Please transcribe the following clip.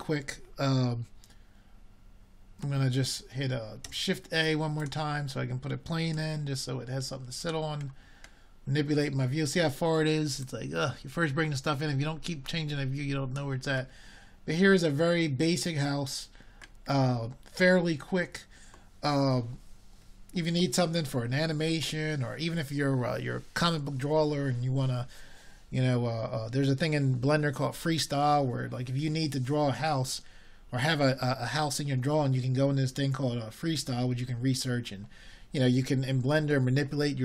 quick. I'm going to just hit Shift A one more time so I can put a plane in, just so it has something to sit on. Manipulate my view. See how far it is? It's like, you first bring the stuff in. If you don't keep changing the view, you don't know where it's at. But here is a very basic house, fairly quick. If you need something for an animation, or even if you're a comic book drawer and you want to, there's a thing in Blender called Freestyle, where like if you need to draw a house or have a house in your drawing, you can go in this thing called Freestyle, which you can research, and you can in Blender manipulate your